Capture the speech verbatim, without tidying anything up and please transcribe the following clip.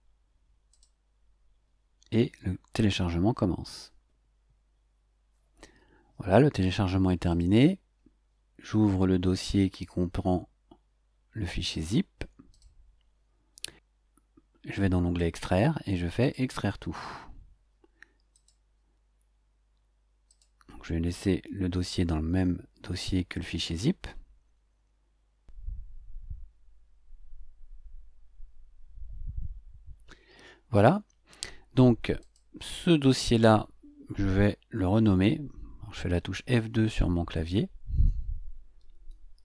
Et le téléchargement commence. Voilà, le téléchargement est terminé. J'ouvre le dossier qui comprend le fichier zip. Je vais dans l'onglet extraire et je fais extraire tout. Donc, je vais laisser le dossier dans le même dossier que le fichier zip. Voilà. Donc ce dossier-là, je vais le renommer. Alors, je fais la touche F deux sur mon clavier.